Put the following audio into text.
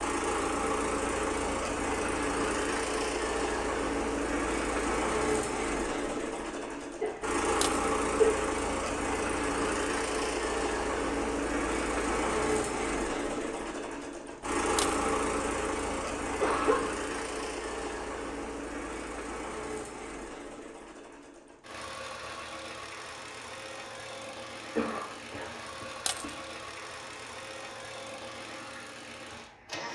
(no speech)